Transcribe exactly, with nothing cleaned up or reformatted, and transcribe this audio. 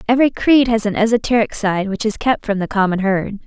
Every creed has an esoteric side which is kept from the common herd.